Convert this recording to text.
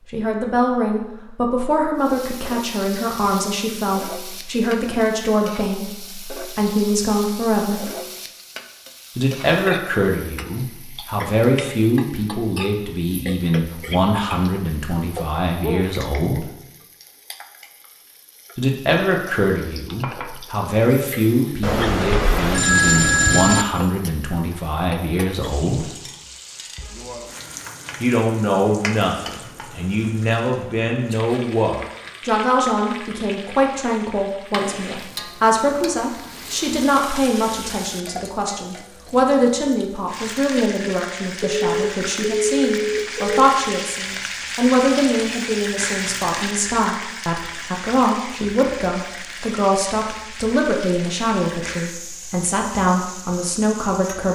She heard the bell ring, but before her mother could catch her in her arms as she fell, she heard the carriage door bang, and he was gone forever. Did it ever occur to you how very few people live to be even 125 years old? Did it ever occur to you how very few people live to be even 125 years old? You don't know nothing, and you've never been no what. Jean Valjean became quite tranquil once more. As for Cosette, she did not pay much attention to the question whether the chimney pot was really in the direction of the shadow which she had seen, or thought she had seen, and whether the moon had been in the same spot in the sky. After all, she would go. The girl stopped deliberately in the shadow of a tree, and sat down on the snow-covered curb.